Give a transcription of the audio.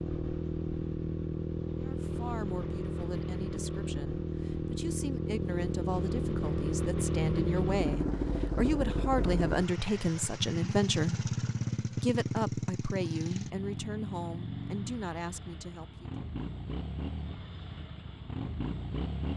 They are far more beautiful than any description, but you seem ignorant of all the difficulties that stand in your way, or you would hardly have undertaken such an adventure. Give it up, I pray you, and return home, and do not ask me to help you.